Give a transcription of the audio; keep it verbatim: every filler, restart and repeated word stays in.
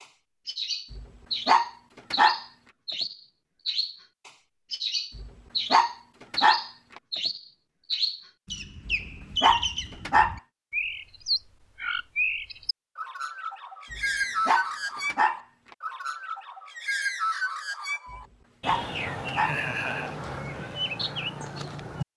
(no speech)